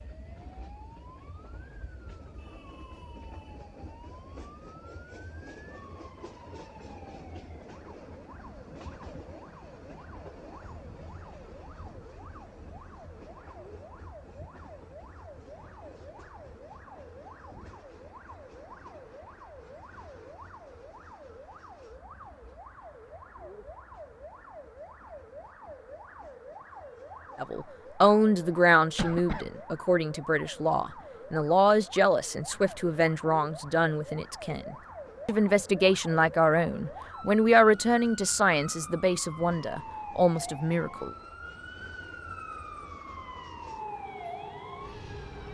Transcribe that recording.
Owned the ground she moved in, according to British law, and the law is jealous and swift to avenge wrongs done within its ken. Of investigation like our own, when we are returning to science, is the base of wonder, almost of miracle.